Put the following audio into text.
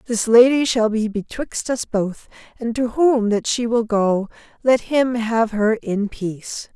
This lady shall be betwixt us both, and to whom that she will go, let him have her in peace.